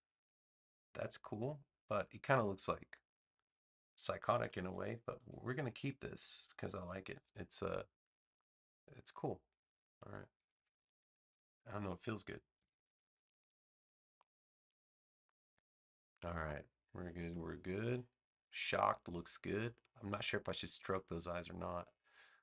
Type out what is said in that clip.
That's cool, but he kind of looks like psychotic in a way, but we're gonna keep this because I like it. It's cool. All right. I don't know, it feels good. All right, we're good, we're good. Shocked looks good. I'm not sure if I should stroke those eyes or not.